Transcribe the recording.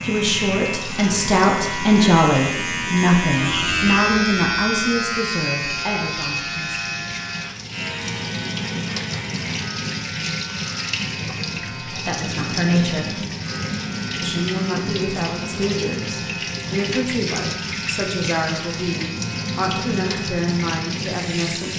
He was short and stout and jolly. Nothing, not even the iciest reserve, ever daunted Miss Julia. That was not her nature. She will not be without dangers, and a country life, such as ours will be, ought to prevent her bearing mind to evanescent